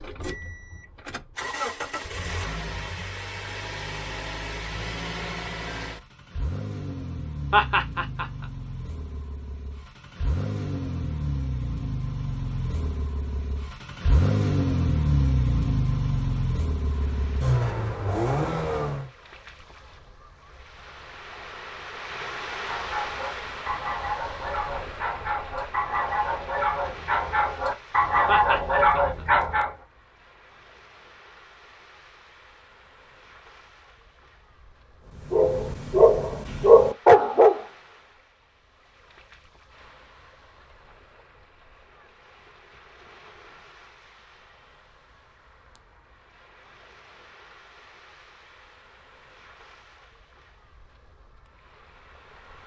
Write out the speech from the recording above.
(no speech)